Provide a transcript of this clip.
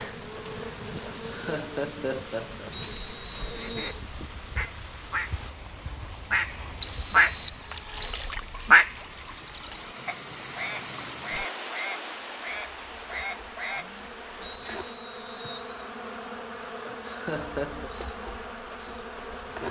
(no speech)